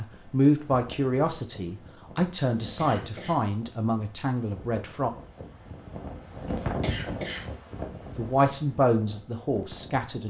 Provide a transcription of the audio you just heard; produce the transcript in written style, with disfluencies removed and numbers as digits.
Moved by curiosity, I turned aside to find, among a tangle of red froth, the whitened bones of the horse scattered